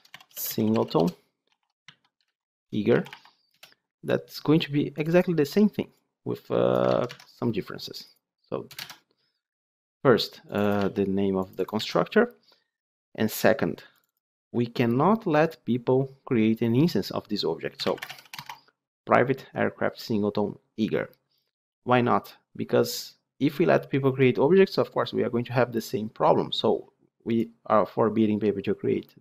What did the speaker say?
singleton figure. That's going to be exactly the same thing with some differences. So first, the name of the constructor, and second, we cannot let people create an instance of this object. So private aircraft singleton eager. Why not? Because if we let people create objects, of course we are going to have the same problem. So we are forbidding people to create